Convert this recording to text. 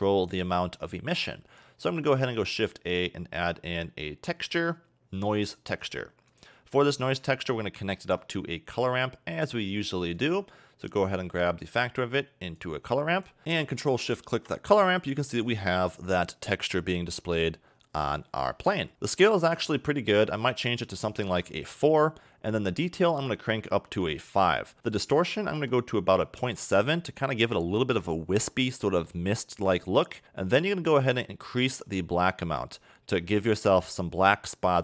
control the amount of emission. So I'm going to go ahead and go Shift A and add in a texture, noise texture. For this noise texture, we're going to connect it up to a color ramp as we usually do. So go ahead and grab the factor of it into a color ramp and Control Shift click that color ramp. You can see that we have that texture being displayed on our plane. The scale is actually pretty good. I might change it to something like a 4, and then the detail I'm going to crank up to a 5. The distortion I'm going to go to about a 0.7 to kind of give it a little bit of a wispy sort of mist-like look, and then you're going to go ahead and increase the black amount to give yourself some black spots